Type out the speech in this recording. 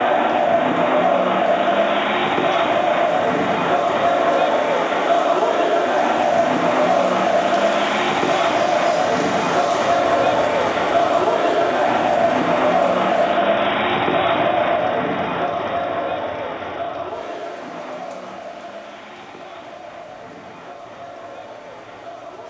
(no speech)